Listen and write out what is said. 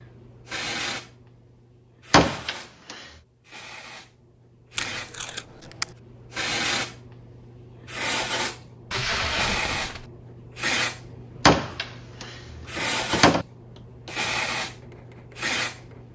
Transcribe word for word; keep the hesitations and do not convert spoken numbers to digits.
(no speech)